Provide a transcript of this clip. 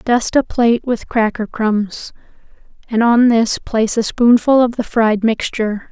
Dust a plate with cracker crumbs, and on this place a spoonful of the fried mixture.